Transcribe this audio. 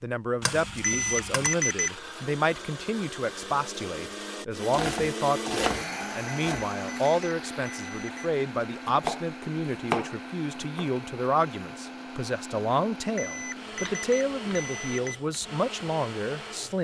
The number of deputies was unlimited. They might continue to expostulate as long as they thought fit, and meanwhile all their expenses were defrayed by the obstinate community which refused to yield to their arguments. Possessed a long tail, but the tail of Nimbleheels was much longer, slim,